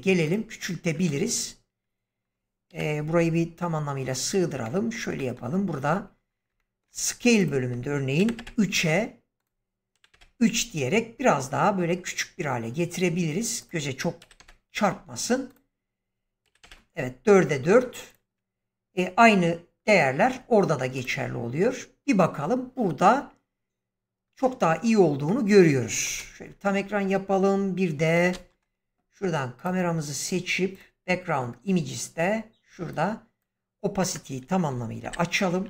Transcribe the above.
gelelim küçültebiliriz. Burayı bir tam anlamıyla sığdıralım. Şöyle yapalım. Burada scale bölümünde örneğin 3'e 3 diyerek biraz daha böyle küçük bir hale getirebiliriz. Göze çok çarpmasın. Evet, 4'e 4. Aynı değerler orada da geçerli oluyor. Bir bakalım. Burada çok daha iyi olduğunu görüyoruz. Şöyle tam ekran yapalım. Bir de şuradan kameramızı seçip background images'te şurada opacity'yi tam anlamıyla açalım.